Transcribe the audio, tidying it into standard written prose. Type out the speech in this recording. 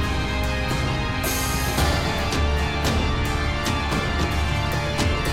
(no speech)